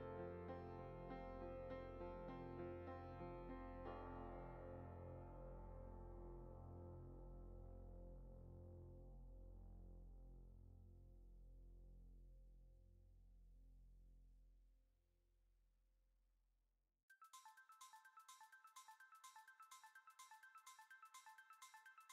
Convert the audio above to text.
(no speech)